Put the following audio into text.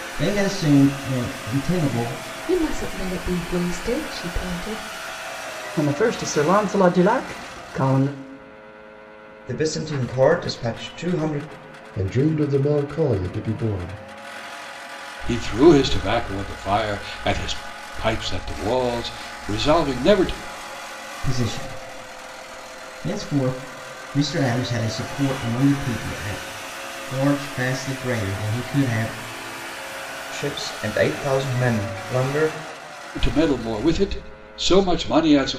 They get assumed untenable. You mustn't let it be wasted, she panted. On the first of Sir Lancelot du Lac, Colin. The Byzantine court dispatched 200 and dreamed of the Melancholia to be born. He threw his tobacco at the fire and his pipes at the walls, resolving never to. Position. Henceforth, Mr. Adams had his support among the people at large vastly greater than he could have. Ships and 8,000 men, lumber. To meddle more with it, so much money as